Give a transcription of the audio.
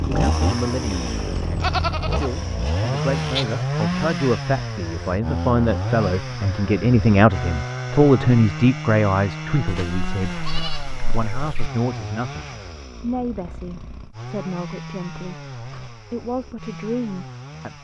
Great favour. I'll charge you a fat fee if I ever find that fellow and can get anything out of him. Tall attorney's deep grey eyes twinkled as he said, 1/2 of naught is nothing. Nay, Bessie, said Margaret gently. It was but a dream.